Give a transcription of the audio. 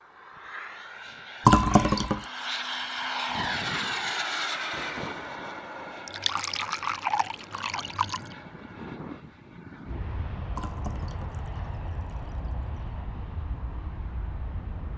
(no speech)